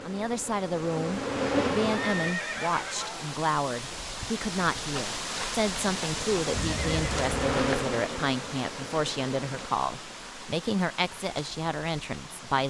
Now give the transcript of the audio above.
On the other side of the room, Van Emmen watched and glowered. He could not hear. Said something, too, that deeply interested the visitor at Pine Camp before she ended her call, making her exit as she had her entrance by